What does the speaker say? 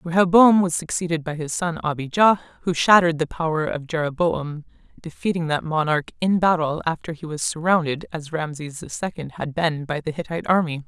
Rehoboam was succeeded by his son Abijah, who shattered the power of Jeroboam, defeating that monarch in battle after he was surrounded, as Ramses II had been by the Hittite army.